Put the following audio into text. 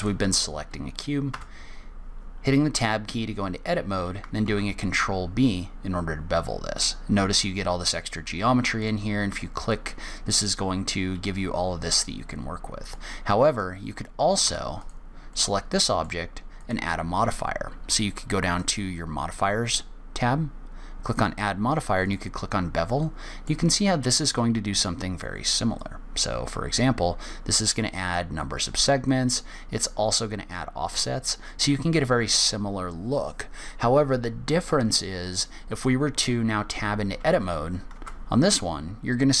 we've been selecting a cube, hitting the tab key to go into edit mode, then doing a Control B in order to bevel this. Notice you get all this extra geometry in here, and if you click, this is going to give you all of this that you can work with. However, you could also select this object and add a modifier. So you could go down to your modifiers tab, click on add modifier, and you could click on bevel. You can see how this is going to do something very similar. So for example, this is going to add numbers of segments. It's also going to add offsets, so you can get a very similar look. However, the difference is if we were to now tab into edit mode on this one, you're going to